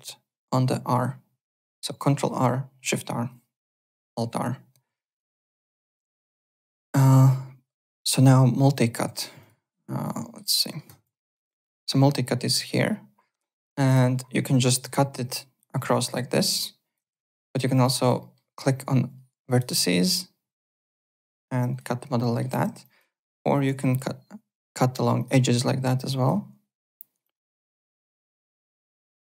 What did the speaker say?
on the R. So Control R, Shift R, Alt R. So now multicut, let's see. So multicut is here, and you can just cut it across like this, but you can also click on vertices and cut the model like that, or you can cut along edges like that as well.